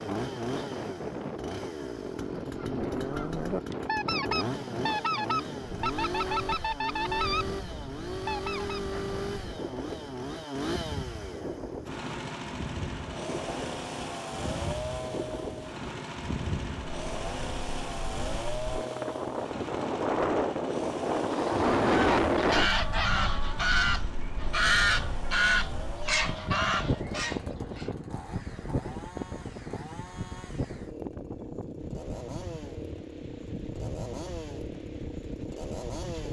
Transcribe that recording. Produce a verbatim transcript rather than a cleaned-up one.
(no speech)